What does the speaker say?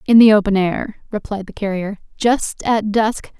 "In the open air," replied the carrier. "Just at dusk,